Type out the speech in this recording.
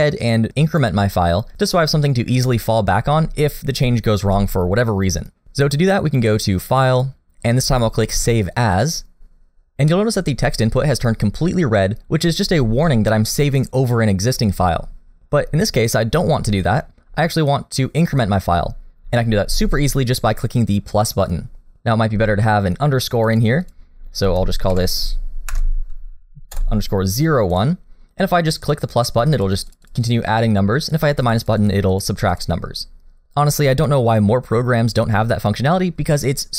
ahead and increment my file just so I have something to easily fall back on if the change goes wrong for whatever reason. So to do that, we can go to File, and this time I'll click Save As. And you'll notice that the text input has turned completely red, which is just a warning that I'm saving over an existing file. But in this case, I don't want to do that. I actually want to increment my file. And I can do that super easily just by clicking the plus button. Now it might be better to have an underscore in here. So I'll just call this underscore 01. And if I just click the plus button, it'll just continue adding numbers. And if I hit the minus button, it'll subtract numbers. Honestly, I don't know why more programs don't have that functionality because it's